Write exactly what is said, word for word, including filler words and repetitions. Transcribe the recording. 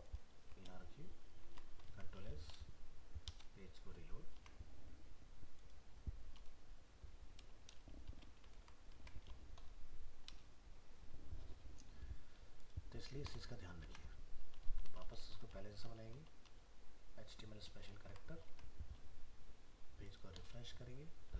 arq, control S, page को reload. तो इसलिए इस चीज़ का ध्यान रखिए. वापस इसको पहले जैसा बनाएंगे, H T M L special character, page को रिफ्रेश करेंगे तो